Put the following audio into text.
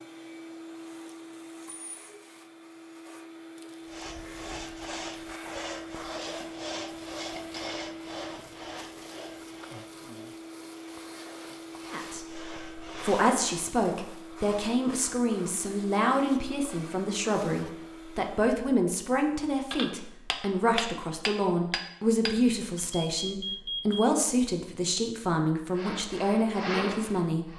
For as she spoke, there came a scream so loud and piercing from the shrubbery that both women sprang to their feet and rushed across the lawn. It was a beautiful station, and well suited for the sheep farming from which the owner had made his money.